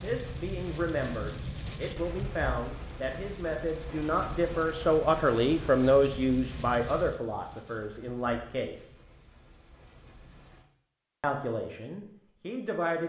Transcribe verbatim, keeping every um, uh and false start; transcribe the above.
His being remembered, it will be found that his methods do not differ so utterly from those used by other philosophers in like case. Calculation, he divided